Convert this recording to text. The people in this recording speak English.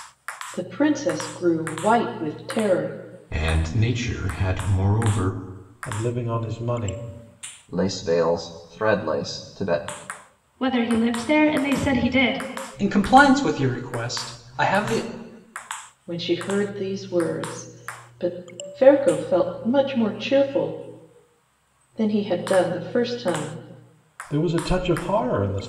The princess grew white with terror. And Nature had, moreover, of living on his money. Lace veils, thread lace, Tibet. Whether he lived there, and they said he did. In compliance with your request, I have the... When she heard these words, but Ferko felt much more cheerful than he had done the first time. There was a touch of horror in this